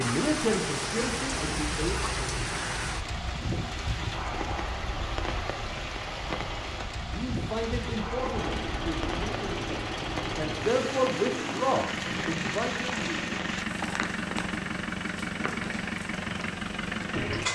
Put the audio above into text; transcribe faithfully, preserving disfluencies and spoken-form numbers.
military conspiracy would be fake. We find it important and therefore withdraw its right